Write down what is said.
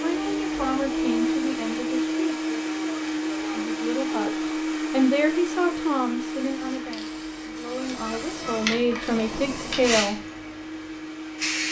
Finally, a farmer came to the end of the street where Tom lived in his little hut, and there he saw Tom sitting on a bench and blowing on a whistle made from a pig's tail.